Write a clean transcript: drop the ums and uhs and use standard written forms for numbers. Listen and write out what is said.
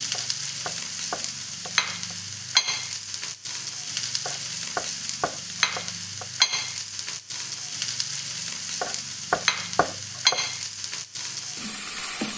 (no speech)